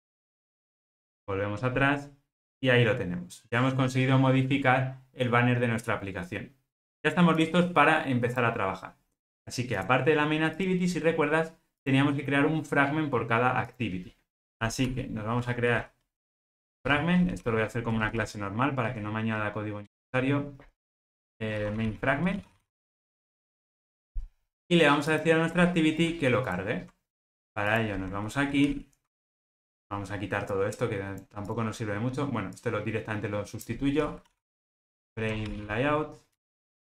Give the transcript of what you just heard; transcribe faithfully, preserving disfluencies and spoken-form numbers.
Volvemos atrás y ahí lo tenemos. Ya hemos conseguido modificar el banner de nuestra aplicación. Ya estamos listos para empezar a trabajar. Así que aparte de la main activity, si recuerdas, teníamos que crear un fragment por cada activity. Así que nos vamos a crear fragment. Esto lo voy a hacer como una clase normal para que no me añada código innecesario. Eh, main fragment. Y le vamos a decir a nuestra activity que lo cargue. Para ello nos vamos aquí. Vamos a quitar todo esto que tampoco nos sirve de mucho. Bueno, este lo directamente lo sustituyo. Frame layout.